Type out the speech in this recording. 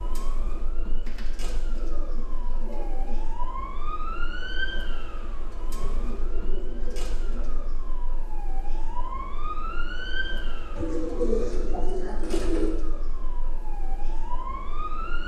(no speech)